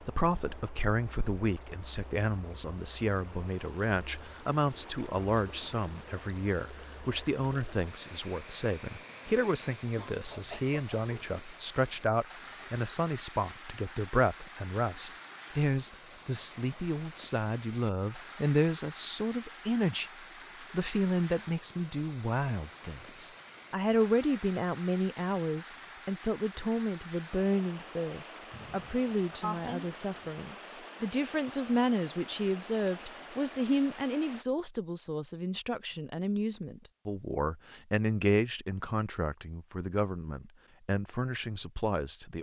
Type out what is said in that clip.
The profit of caring for the weak and sick animals on the Sierra Bonita ranch amounts to a large sum every year, which the owner thinks is worth saving. Peter was thinking of this as he and Johnny Chuck stretched out in a sunny spot to get their breath and rest. There's the sleepy old side you love, and there's a sort of energy, the feeling that makes me do wild things. I had already been out many hours and felt the torment of a burning thirst, a prelude to my other sufferings. The difference of manners which he observed was to him an inexhaustible source of instruction and amusement. War and engaged in contracting for the government and furnishing supplies to the